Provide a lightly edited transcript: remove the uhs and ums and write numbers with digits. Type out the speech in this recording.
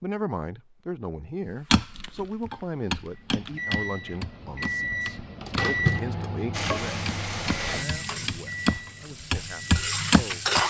But never mind, there's no one here, so we will climb into it and eat our luncheon on the seats. Nope, instantly correct. Well, I was so happy.